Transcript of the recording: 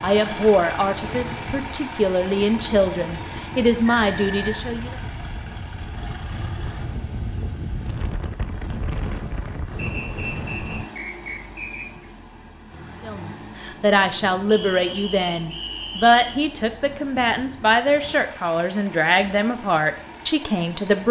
I abhor artifice, particularly in children. It is my duty to show you that. That I shall liberate you then. But he took the combatants by their shirt collars and dragged them apart. She came to the